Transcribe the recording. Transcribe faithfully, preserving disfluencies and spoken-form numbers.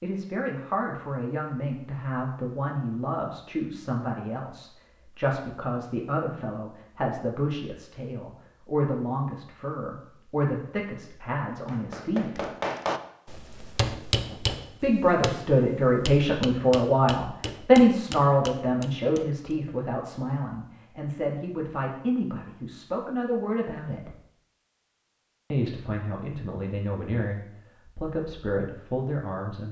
It is very hard for a young mink to have the one he loves choose somebody else, just because the other fellow has the bushiest tail, or the longest fur, or the thickest pads on his feet. Big Brother stood it very patiently for a while. Then he snarled at them and showed his teeth without smiling, and said he would fight anybody who spoke another word about it. Amazed to find how intimately they know Venering, Pluck Up Spirit folded their arms and